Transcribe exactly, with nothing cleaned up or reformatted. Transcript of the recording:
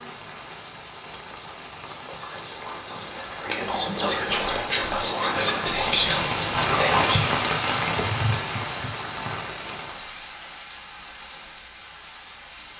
(no speech)